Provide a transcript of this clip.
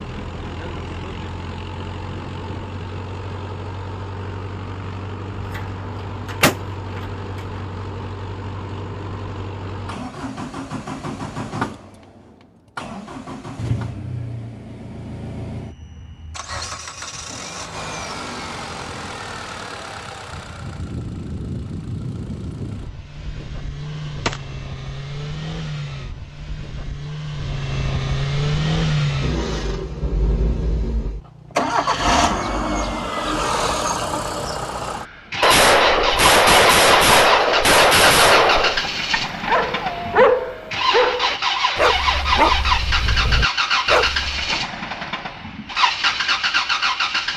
(no speech)